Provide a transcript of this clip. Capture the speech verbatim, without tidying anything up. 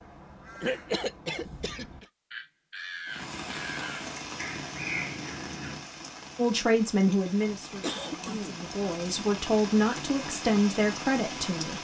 Old tradesmen who administered the funds of the boys were told not to extend their credit to me.